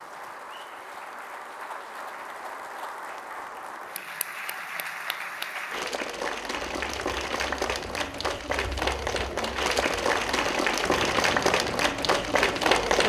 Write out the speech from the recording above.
(no speech)